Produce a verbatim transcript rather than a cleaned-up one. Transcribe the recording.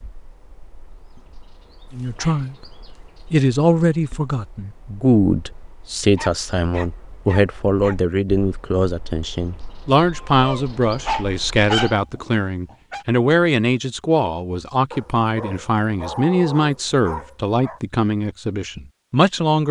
in your tribe. It is already forgotten. Good, said Sir Simon, who had followed the reading with close attention. Large piles of brush lay scattered about the clearing, and a wary and aged squaw was occupied in firing as many as might serve to light the coming exhibition. Much longer